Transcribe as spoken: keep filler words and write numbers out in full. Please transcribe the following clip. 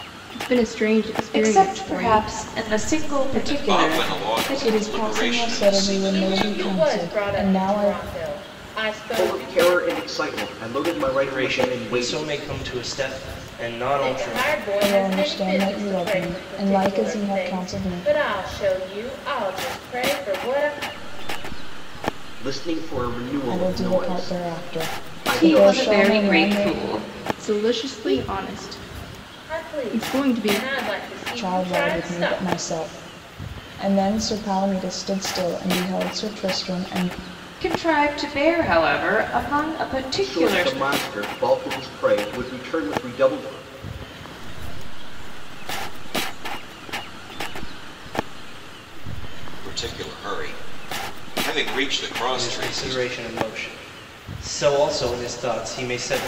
It's been a strange experience. Except perhaps in the single particular that it is passing off suddenly when nobody comes in, and now I... Full of terror and excitement, I loaded my right ration and waited. So may come to a step, and not ultra. I understand that you love me, and like as you have counseled me. But I'll show you, I'll just pray for what I... Listening for a renewal I will do the part thereafter. He is a very great fool. Deliciously honest. It's going to be child-like with me but myself. And then Sir Palamedes stood still and beheld Sir Tristram and contrived to bear, however, among a particular... Sure, the monster, balked of his prey, would return with redoubled... particular hurry. Having reached the cross traces... Consideration and motion. So also in his thoughts he may set